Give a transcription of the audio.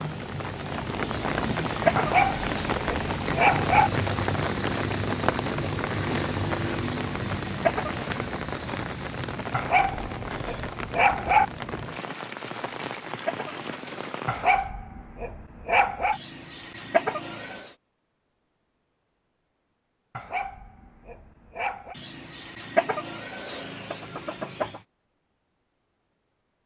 (no speech)